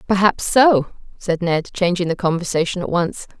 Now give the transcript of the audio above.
"Perhaps so," said Ned, changing the conversation at once.